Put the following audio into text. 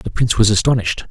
The prince was astonished.